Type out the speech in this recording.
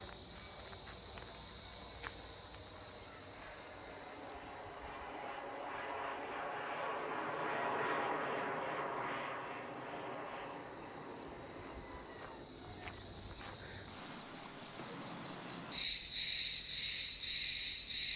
(no speech)